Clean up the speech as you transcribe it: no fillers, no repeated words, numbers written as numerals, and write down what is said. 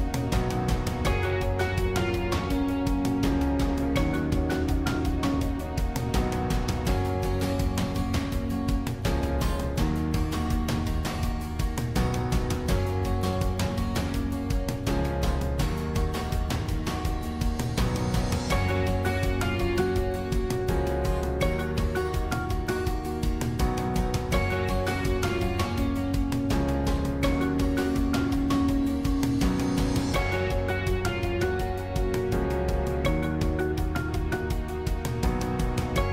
(no speech)